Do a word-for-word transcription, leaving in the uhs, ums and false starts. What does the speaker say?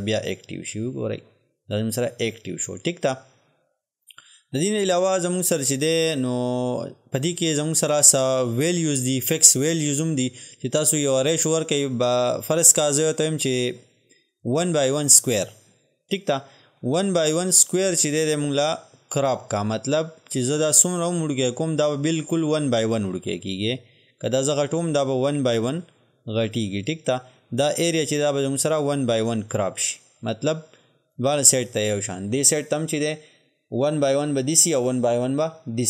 بیا اکټیو شي وګورئ دا زموږ سره اکټیو شو ټیک ده د دې نه علاوه زموږ سره چې دی نو په دې کې زموږ سره څه ویلیوز دي فکس ویلیوز هم دي چې تاسو یو ریش ورکوئ فرض کا زه ورته وایم چې ون بای ون سکویر ټیک ده ون بای ون سکویر چې دی دی موږ له کراب کا مطلب چې زه دا څومره هم وړوکی کوم دا به بلکل ون بای ون وړوکی کېږي که دا زه غټوم دا به ون بای ون غټیږي ټیک ده دا ایریا چې دا به زموږ سره ون بای ون کراب شي مطلب دواړه سایډ ته یو شان دې سایډ ته هم چې دی ون بای ون به دیسی او ون بای ون به دیسی